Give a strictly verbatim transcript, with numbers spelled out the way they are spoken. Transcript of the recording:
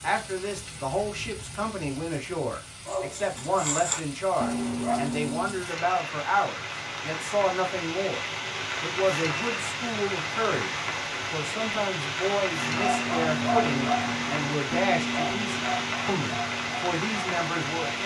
After this, the whole ship's company went ashore, except one left in charge, and they wandered about for hours, yet saw nothing more. It was a good school of courage, for sometimes boys missed their footing and were dashed to pieces, for these members were